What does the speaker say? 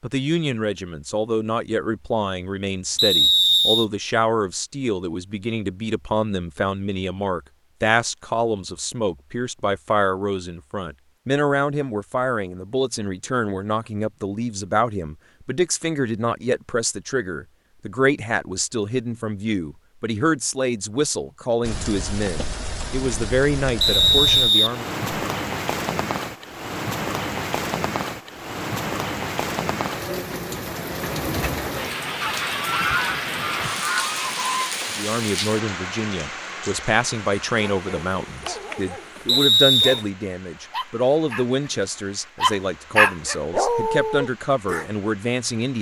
But the Union regiments, although not yet replying, remained steady, although the shower of steel that was beginning to beat upon them found many a mark. Vast columns of smoke pierced by fire rose in front. Men around him were firing, and the bullets in return were knocking up the leaves about him, but Dick's finger did not yet press the trigger. The great hat was still hidden from view, but he heard Slade's whistle calling to his men. It was the very night that a portion of the army... The Army of Northern Virginia was passing by train over the mountains. It would have done deadly damage, but all of the Winchesters, as they like to call themselves, had kept under cover and were advancing Indian